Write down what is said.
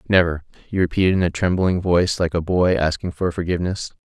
Never, you repeated in a trembling voice like a boy asking for forgiveness.